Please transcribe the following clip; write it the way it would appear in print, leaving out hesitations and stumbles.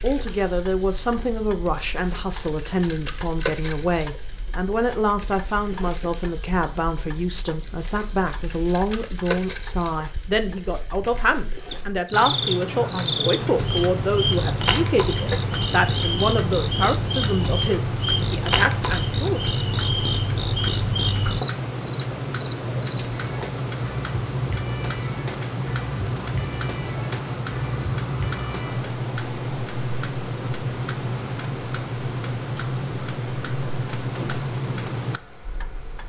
Altogether there was something of a rush and hustle attendant upon getting away, and when at last I found myself in the cab bound for Euston, I sat back with a long-drawn sigh. Then he got out of hand, and at last he was so ungrateful toward those who had educated him, that in one of those paroxysms of his, he attacked and killed.